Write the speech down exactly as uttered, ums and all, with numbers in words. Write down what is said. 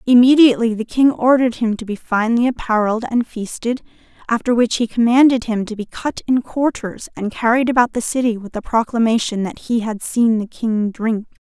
Immediately the king ordered him to be finely apparelled and feasted, after which he commanded him to be cut in quarters and carried about the city with the proclamation that he had seen the king drink.